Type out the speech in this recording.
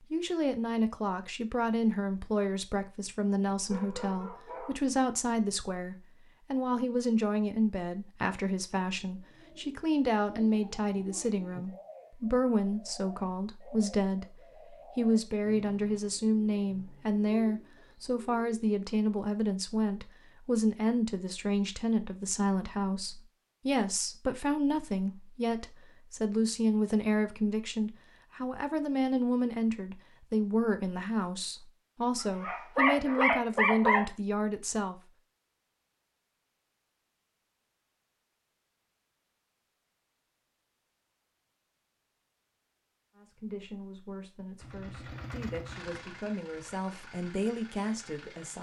Usually at 9 o'clock, she brought in her employer's breakfast from the Nelson Hotel, which was outside the square, and while he was enjoying it in bed, after his fashion, she cleaned out and made tidy the sitting room. Berwin, so-called, was dead. He was buried under his assumed name, and there, so far as the obtainable evidence went, was an end to the strange tenant of the silent house. Yes, but found nothing. Yet, said Lucien with an air of conviction, however the man and woman entered, they were in the house. Also, he made him look out of the window into the yard itself. The last condition was worse than its first. See that she was becoming herself and daily casted aside.